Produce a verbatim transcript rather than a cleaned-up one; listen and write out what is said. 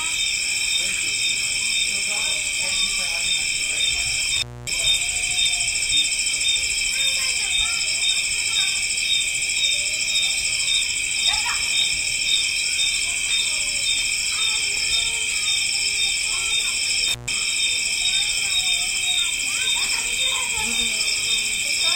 (no speech)